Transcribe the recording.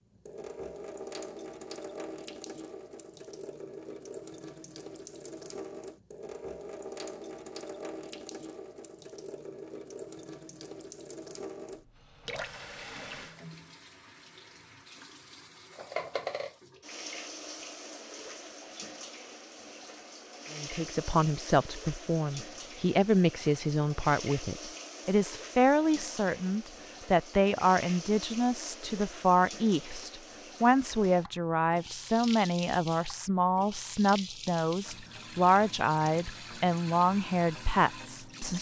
Takes upon himself to perform, he ever mixes his own part with it. It is fairly certain that they are indigenous to the Far East, whence we have derived so many of our small, snub-nosed, large-eyed, and long-haired pets.